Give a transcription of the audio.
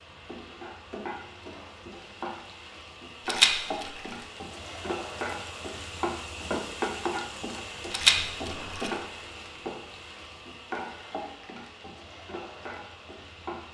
(no speech)